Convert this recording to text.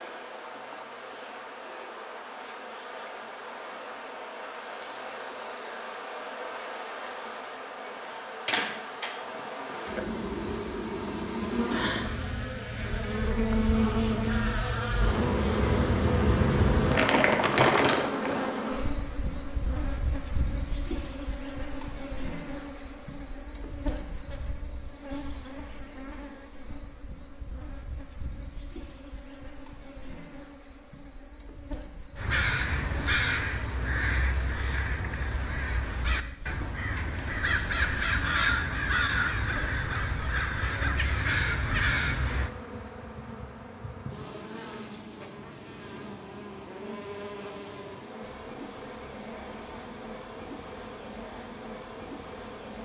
(no speech)